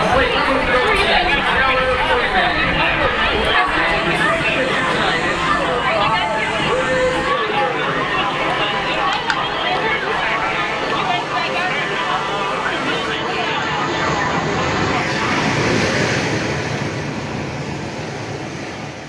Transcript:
(no speech)